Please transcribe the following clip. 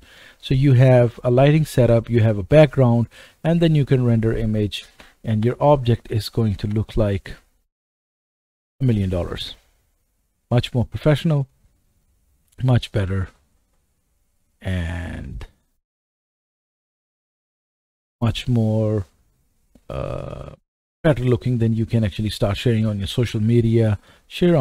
So you have a lighting setup, you have a background, and then you can render image, and your object is going to look like $1 million. Much more professional, much better, and much more better looking. Then you can actually start sharing on your social media, share on